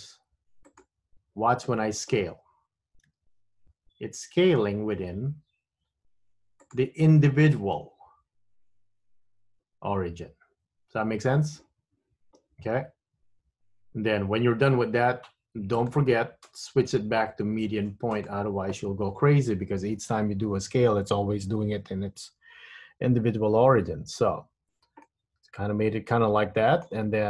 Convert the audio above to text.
Watch when I scale. It's scaling within the individual origin. Does that make sense? Okay. And then when you're done with that, don't forget, switch it back to median point. Otherwise you'll go crazy, because each time you do a scale, it's always doing it in its individual origin. So it's kind of made it kind of like that. And then